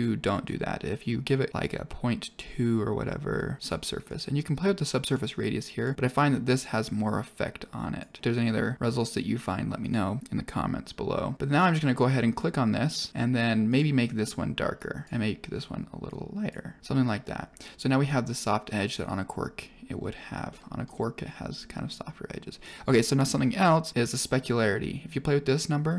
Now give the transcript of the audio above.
don't do that. If you give it like a 0.2 or whatever subsurface, and you can play with the subsurface radius here, but I find that this has more effect on it. If there's any other results that you find, let me know in the comments below. But now I'm just gonna go ahead and click on this and then maybe make this one darker and make this one a little lighter, something like that. So now we have the soft edge that on a Quark it would have. On a Quark it has kind of softer edges. Okay, so now something else is the specularity. If you play with this number,